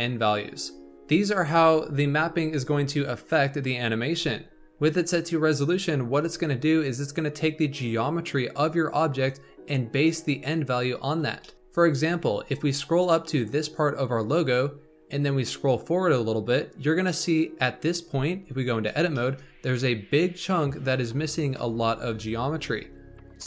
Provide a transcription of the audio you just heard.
and values. These are how the mapping is going to affect the animation. With it set to resolution, what it's going to do is it's going to take the geometry of your object and base the end value on that. For example, if we scroll up to this part of our logo and then we scroll forward a little bit, you're going to see at this point, if we go into edit mode, there's a big chunk that is missing a lot of geometry.